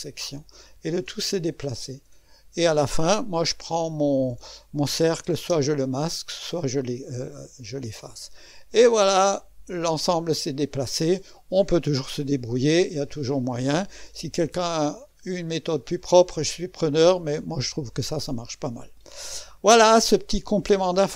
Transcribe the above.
section et le tout s'est déplacé. Et à la fin, moi je prends mon cercle, soit je le masque, soit je l'efface. Et voilà, l'ensemble s'est déplacé. On peut toujours se débrouiller, il y a toujours moyen. Si quelqu'un a une méthode plus propre, je suis preneur, mais moi je trouve que ça marche pas mal. Voilà ce petit complément d'information.